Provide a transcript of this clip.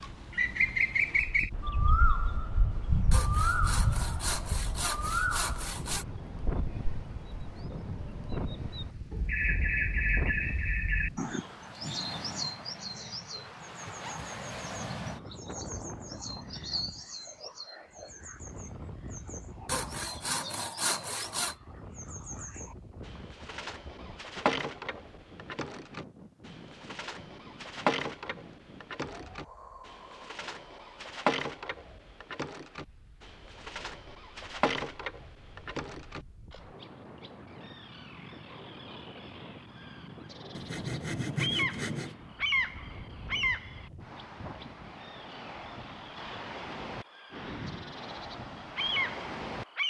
(no speech)